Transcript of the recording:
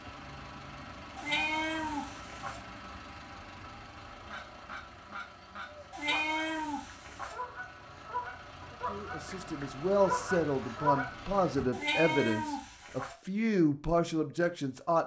The system is well settled upon positive evidence. A few partial objections ought